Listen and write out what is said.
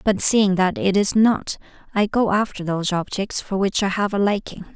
But seeing that it is not, I go after those objects for which I have a liking.